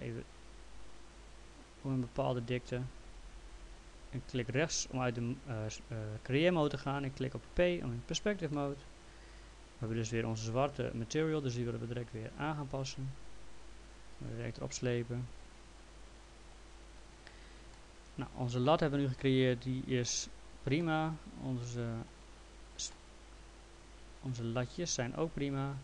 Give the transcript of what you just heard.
Even een bepaalde dikte. En klik rechts om uit de create mode te gaan. En klik op P om in perspective mode. We hebben dus weer onze zwarte material, dus die willen we direct weer aan gaan passen. We direct erop slepen. Nou, onze lat hebben we nu gecreëerd, die is prima. Onze latjes zijn ook prima.